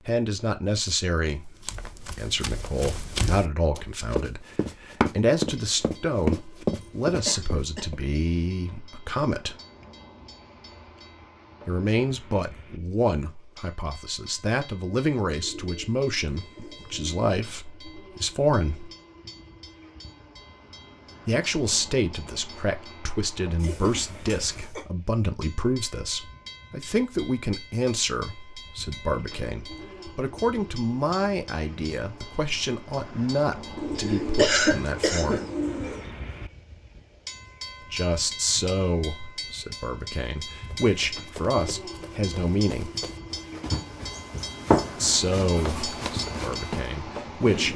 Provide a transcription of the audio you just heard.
"Hand is not necessary," answered Nicole, not at all confounded. "And as to the stone, let us suppose it to be a comet. There remains but one hypothesis, that of a living race to which motion, which is life, is foreign. The actual state of this cracked, twisted, and burst disk abundantly proves this." "I think that we can answer," said Barbicane, "but according to my idea, the question ought not to be put in that form." "Just so," said Barbicane, "which, for us, has no meaning." "So," said Barbicane, "which,